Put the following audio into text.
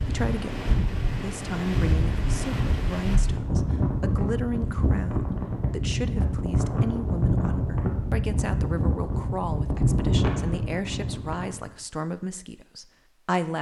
Tried again, this time bringing a circlet of rhinestones, a glittering crown that should have pleased any woman on Earth. Before it gets out, the river will crawl with expeditions, and the airships rise like a storm of mosquitoes. I laughed.